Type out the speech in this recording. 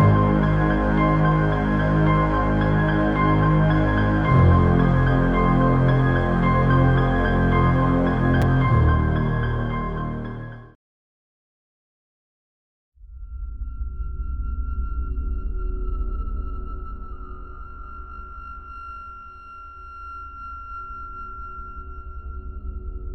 (no speech)